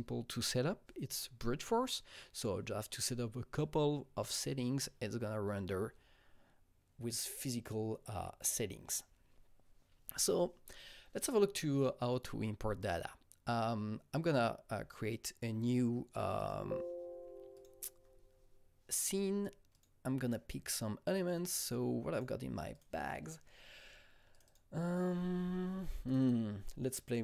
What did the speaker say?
simple to set up. It's brute force, so I just have to set up a couple of settings. It's gonna render with physical settings. So let's have a look to how to import data. I'm gonna create a new scene. I'm gonna pick some elements. So what I've got in my bags. Let's play